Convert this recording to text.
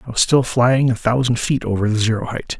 I was still flying 1,000 feet over the zero height.